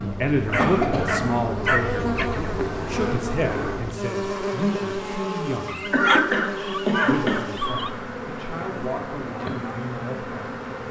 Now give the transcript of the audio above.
Editor looked at the small toad, shook his head, and said, "You are too young." With that reply, the child walked over to the Green Meadow Frog.